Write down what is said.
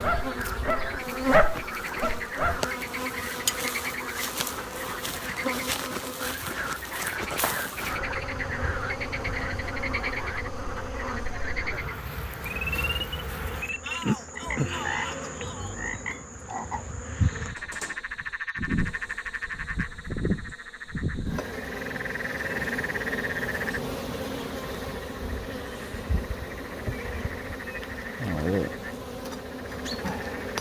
All right.